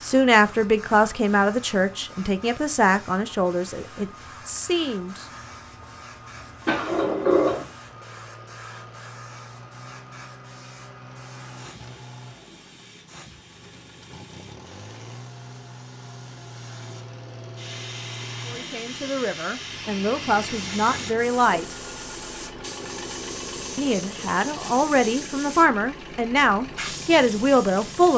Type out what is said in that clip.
Soon after, Big Klaus came out of the church, and taking up the sack on his shoulders, it seemed he came to the river, and Little Klaus was not very light. He had already from the farmer, and now he had his wheelbarrow full